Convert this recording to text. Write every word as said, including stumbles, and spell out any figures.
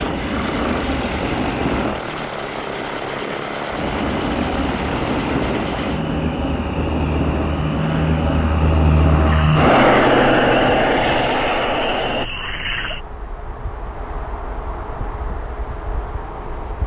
(no speech)